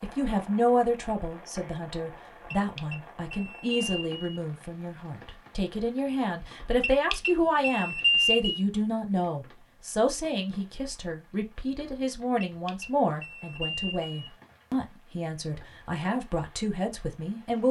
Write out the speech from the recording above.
"If you have no other trouble," said the hunter, "that one I can easily remove from your heart. Take it in your hand, but if they ask you who I am, say that you do not know." So saying, he kissed her, repeated his warning once more, and went away. "But," he answered, "I have brought 2 heads with me, and will